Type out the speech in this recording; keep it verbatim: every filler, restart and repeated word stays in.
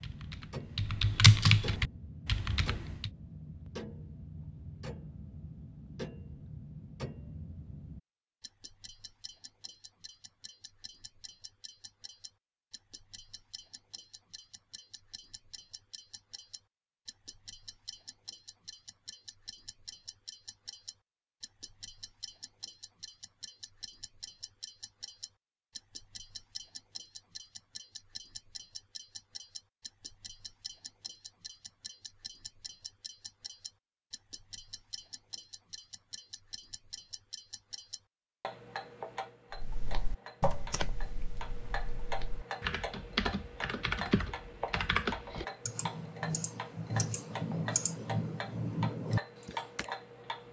(no speech)